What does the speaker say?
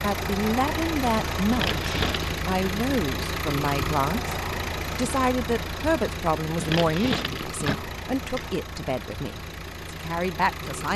At 11 that night, I rose from my glass, decided that Herbert's problem was the more immediate pressing, and took it to bed with me. It's carried back to science.